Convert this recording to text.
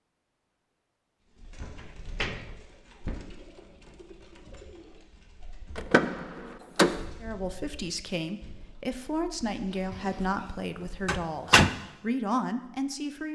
Terrible 50s came if Florence Nightingale had not played with her dolls. Read on and see for yourself.